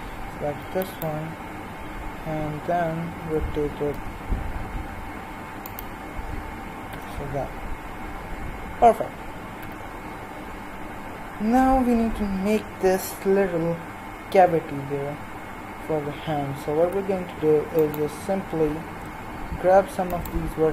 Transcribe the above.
select this one and then rotate it so that. Perfect. Now we need to make this little cavity there for the hand. So what we're going to do is just simply grab some of these